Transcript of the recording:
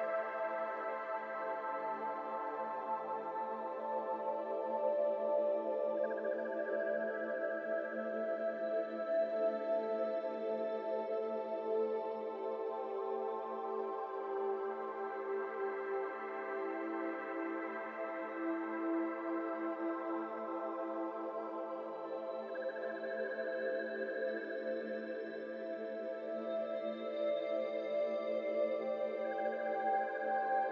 (no speech)